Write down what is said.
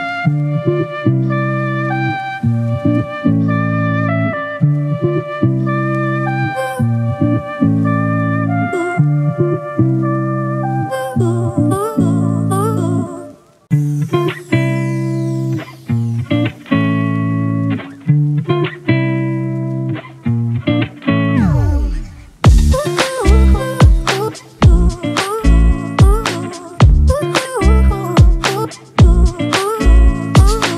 (no speech)